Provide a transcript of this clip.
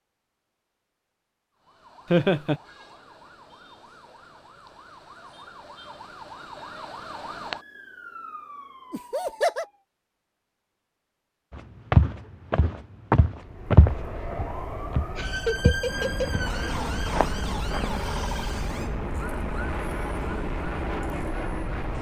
(no speech)